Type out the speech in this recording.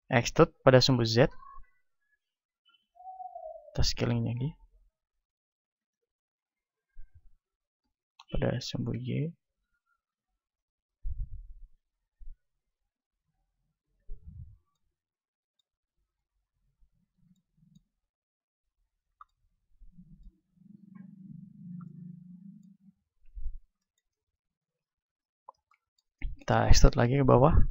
extrude pada sumbu Z. Kita scaling lagi pada sumbu Y. Kita extrude lagi ke bawah.